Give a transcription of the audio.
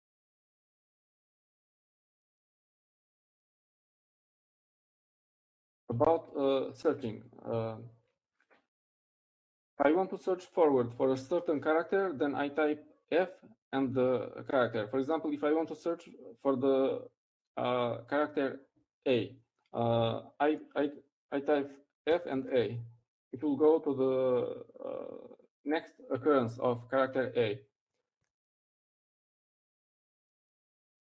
About searching. I want to search forward for a certain character, then I type F and the character. For example, if I want to search for the character A, I type F and A. It will go to the next occurrence of character A.